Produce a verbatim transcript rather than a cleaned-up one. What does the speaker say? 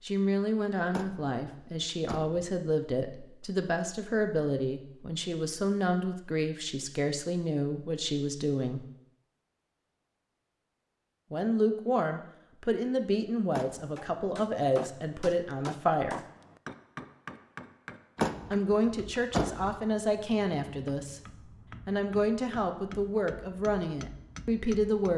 She merely went on with life as she always had lived it, to the best of her ability, when she was so numbed with grief she scarcely knew what she was doing. When lukewarm, put in the beaten whites of a couple of eggs and put it on the fire. I'm going to church as often as I can after this, and I'm going to help with the work of running it. Repeated the word.